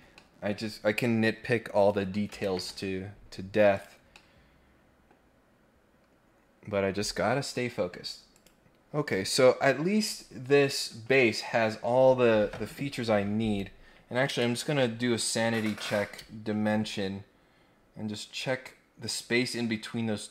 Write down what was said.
I can nitpick all the details to death. But I just gotta stay focused. Okay, so at least this base has all the features I need. And actually, I'm just gonna do a sanity check dimension and just check the space in between those